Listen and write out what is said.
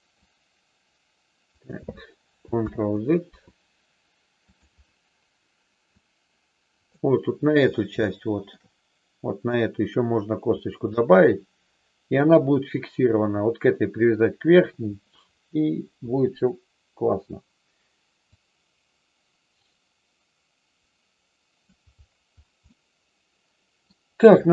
Ctrl-Z. Вот тут на эту часть, вот на эту еще можно косточку добавить. И она будет фиксирована. Вот к этой привязать к верхней. И будет все классно. Так,